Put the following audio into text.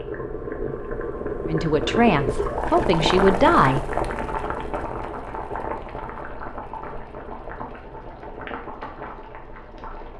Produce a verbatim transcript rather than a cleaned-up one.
into a trance, hoping she would die.